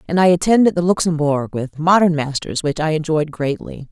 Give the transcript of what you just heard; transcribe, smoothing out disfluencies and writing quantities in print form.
and I attended the Luxembourg with modern masters, which I enjoyed greatly.